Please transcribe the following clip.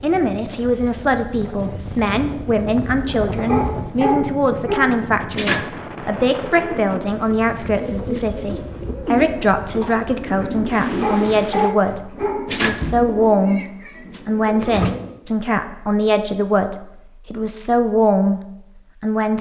In a minute he was in a flood of people, men, women and children, moving towards the canning factory, a big brick building on the outskirts of the city. Eric dropped his ragged coat and cap on the edge of the wood. It was so warm. And went in. And cap on the edge of the wood. It was so warm. And went